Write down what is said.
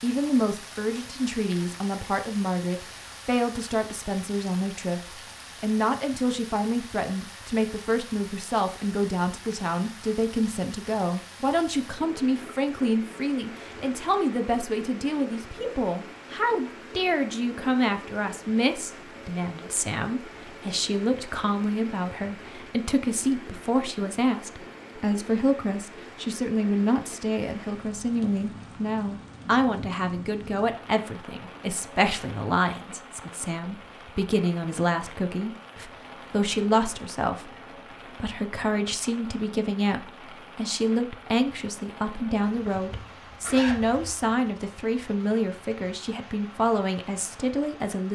Even the most urgent entreaties on the part of Margaret failed to start the Spencers on their trip, and not until she finally threatened to make the first move herself and go down to the town did they consent to go. "Why don't you come to me frankly and freely and tell me the best way to deal with these people?" "How dared you come after us, miss?" demanded Sam, as she looked calmly about her and took a seat before she was asked. As for Hillcrest, she certainly would not stay at Hillcrest anyway, now. "I want to have a good go at everything, especially the lions," said Sam, beginning on his last cookie, though she lost herself. But her courage seemed to be giving out, as she looked anxiously up and down the road, seeing no sign of the 3 familiar figures she had been following as steadily as a